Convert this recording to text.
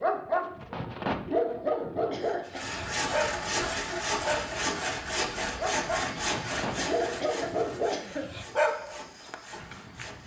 (no speech)